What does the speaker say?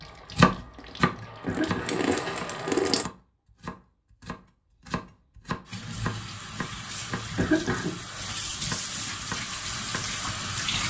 (no speech)